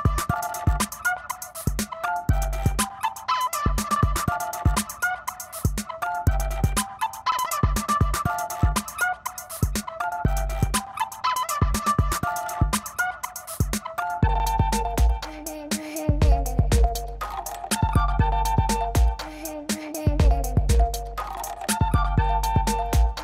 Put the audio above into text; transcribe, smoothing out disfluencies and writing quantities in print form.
(no speech)